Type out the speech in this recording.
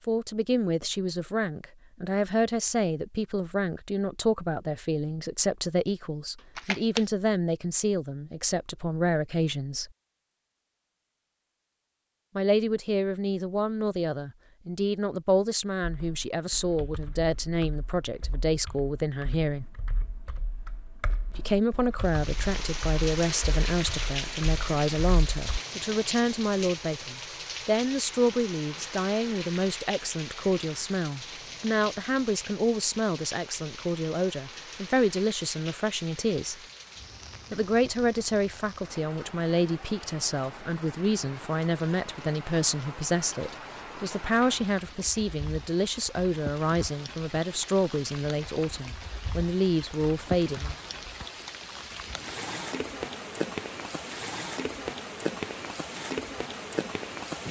For, to begin with, she was of rank, and I have heard her say that people of rank do not talk about their feelings except to their equals, and even to them they conceal them, except upon rare occasions. My lady would hear of neither one nor the other. Indeed, not the boldest man whom she ever saw would have dared to name the project of a day-school within her hearing. If you came upon a crowd attracted by the arrest of an aristocrat and their cries alarmed her, but to return to my Lord Bacon, then the strawberry leaves dying with a most excellent cordial smell. Now, the Hanburys can always smell this excellent cordial odour, and very delicious and refreshing it is. But the great hereditary faculty on which my lady piqued herself, and with reason, for I never met with any person who possessed it, was the power she had of perceiving the delicious odour arising from a bed of strawberries in the late autumn, when the leaves were all fading.